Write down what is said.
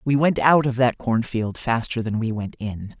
We went out of that cornfield faster than we went in.